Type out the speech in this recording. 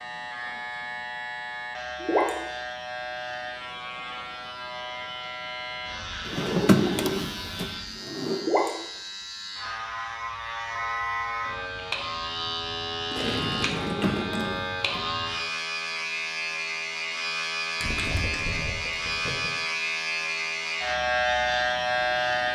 (no speech)